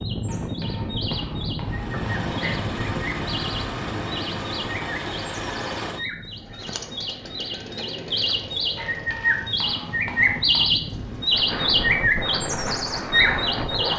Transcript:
(no speech)